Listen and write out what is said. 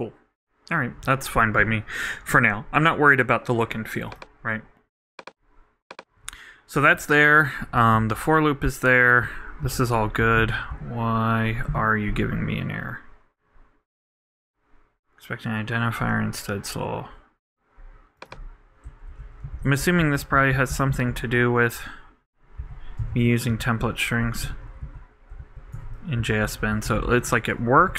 Cool. Alright, that's fine by me for now. I'm not worried about the look and feel, right? So that's there. The for loop is there. This is all good. Why are you giving me an error? Expecting an identifier instead slow. I'm assuming this probably has something to do with me using template strings in JSBin. So it's like it works.